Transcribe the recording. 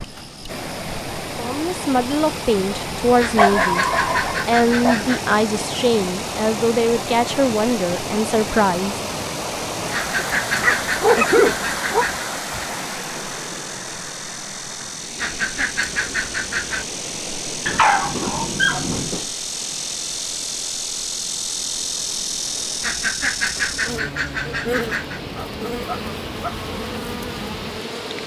From the smuggle of paint towards Maisie, and the eyes strained as though they would catch her wonder and surprise.